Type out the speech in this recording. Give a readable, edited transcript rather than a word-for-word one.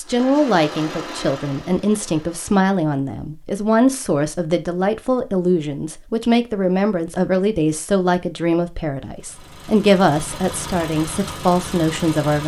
general liking for children and instinct of smiling on them is one source of the delightful illusions which make the remembrance of early days so like a dream of paradise, and give us, at starting, such false notions of our